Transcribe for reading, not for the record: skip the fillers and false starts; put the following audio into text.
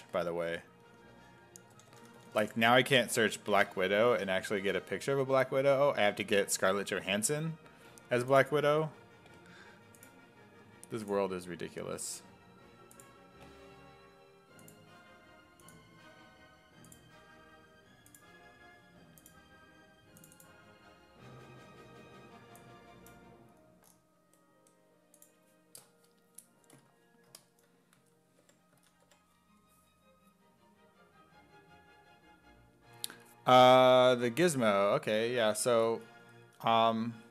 by the way. Like, now I can't search Black Widow and actually get a picture of a Black Widow. I have to get Scarlett Johansson as Black Widow. This world is ridiculous. The Gizmo. Okay, yeah. So,